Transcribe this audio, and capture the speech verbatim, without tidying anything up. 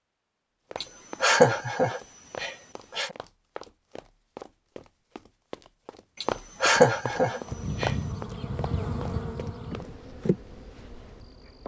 (no speech)